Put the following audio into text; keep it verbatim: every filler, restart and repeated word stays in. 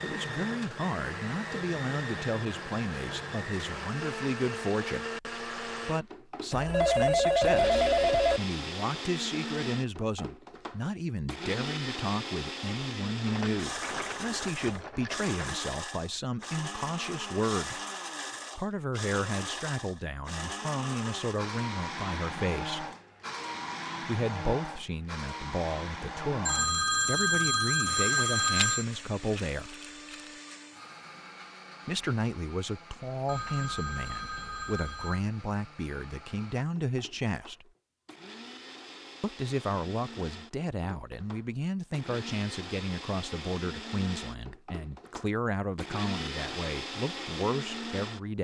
It was very hard not to be allowed to tell his playmates of his wonderfully good fortune. But silence meant success, and he locked his secret in his bosom, not even daring to talk with anyone he knew, lest he should betray himself by some incautious word. Part of her hair had straggled down and hung in a sort of ringlet by her face. We had both seen them at the ball at the Turon, and everybody agreed they were the handsomest couple there. Mister Knightley was a tall, handsome man with a grand black beard that came down to his chest. It looked as if our luck was dead out, and we began to think our chance of getting across the border to Queensland and clear out of the colony that way looked worse every day.